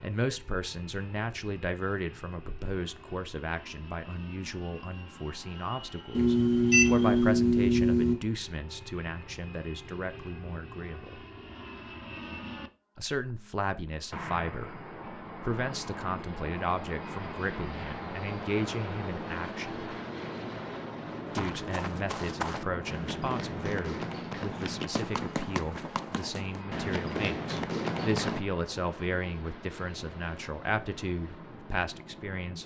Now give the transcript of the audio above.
and most persons are naturally diverted from a proposed course of action by unusual, unforeseen obstacles, or by presentation of inducements to an action that is directly more agreeable. A certain flabbiness of fiber prevents the contemplated object from gripping him and engaging him in action. Routes and methods of approach and response vary with the specific appeal the same material makes, this appeal itself varying with difference of natural aptitude, of past experience,